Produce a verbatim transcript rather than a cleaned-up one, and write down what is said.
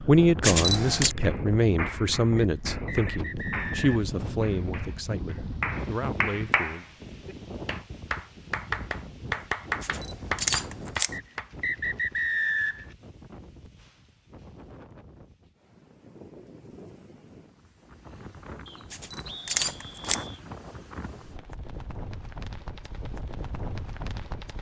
When he had gone, Missus Pet remained for some minutes, thinking. She was aflame with excitement. The route lay through.